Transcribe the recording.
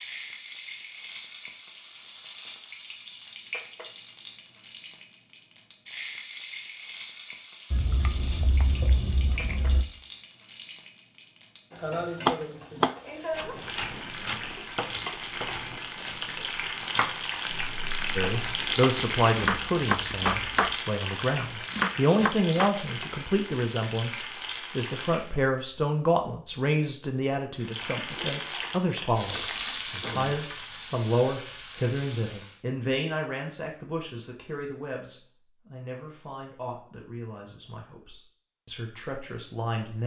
Karar istedim. En kararı? Those supplied with a pudding stand lay on the ground. The only thing wanting to complete the resemblance is the front pair of stone gauntlets raised in the attitude of self-defense. Others followed, some higher, some lower, hither and thither. In vain I ransack the bushes that carry the webs. I never find aught that realizes my hopes. Her treacherous limed